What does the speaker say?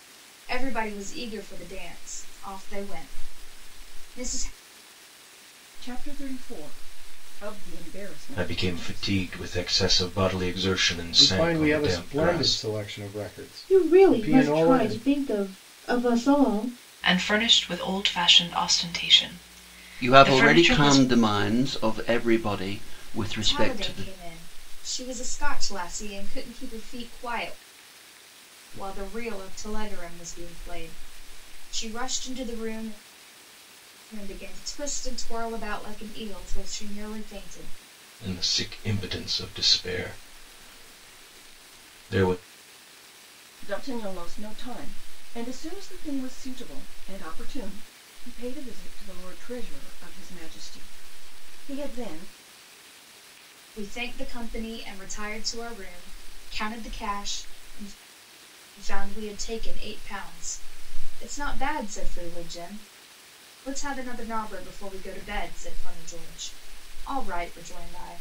Everybody was eager for the dance. Off they went. Chapter 34. Of the embarrassment. I became fatigued with excessive bodily exertion and sank on the damp grass. We have a splendid selection of records. You really must try to think of us all. And furnished with old-fashioned ostentation. You have already calmed the minds of everybody with respect to the... came in. She was a Scotch lassie and couldn't keep her feet quiet while the reel of Telegram was being played. She rushed into the room and began to twist and twirl about like an eel till she nearly fainted. In the sick impotence of despair, there was... D'Artagnan lost no time, and as soon as the thing was suitable and opportune, he paid a visit to the Lord Treasurer of His Majesty. He had then... We thanked the company and retired to our room, counted the cash, and found we had taken £8. It's not bad, said Friedrich Jim. Let's have another nobber before we go to bed, said Funny George. All right, rejoined I.